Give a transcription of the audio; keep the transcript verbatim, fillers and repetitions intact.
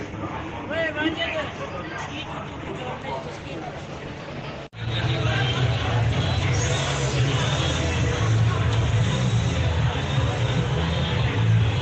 (no speech)